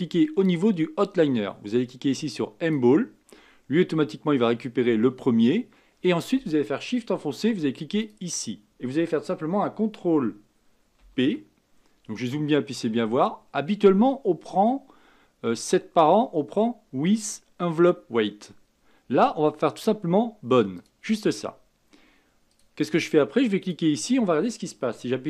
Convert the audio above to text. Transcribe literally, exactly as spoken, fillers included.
cliquez au niveau du outliner. Vous allez cliquer ici sur M-Ball. Lui, automatiquement, il va récupérer le premier. Et ensuite, vous allez faire Shift enfoncé, vous allez cliquer ici. Et vous allez faire tout simplement un contrôle P. Donc je zoome bien, puissiez bien voir. Habituellement, on prend euh, sept par an, on prend With Envelope Weight. Là, on va faire tout simplement Bonne. Juste ça. Qu'est-ce que je fais après? Je vais cliquer ici, on va regarder ce qui se passe. Si j'appuie